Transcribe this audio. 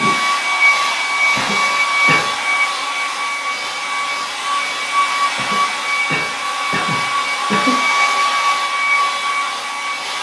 (no speech)